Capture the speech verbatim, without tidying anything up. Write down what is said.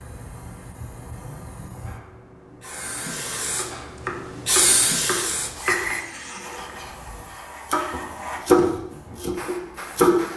(no speech)